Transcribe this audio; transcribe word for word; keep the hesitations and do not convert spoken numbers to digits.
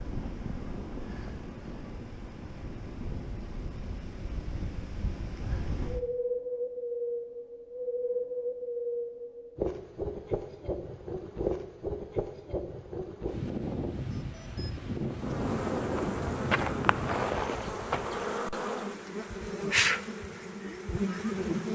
(no speech)